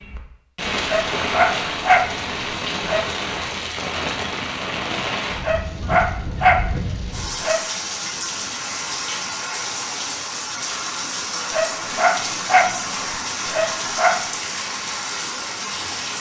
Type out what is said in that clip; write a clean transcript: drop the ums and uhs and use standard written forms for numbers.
(no speech)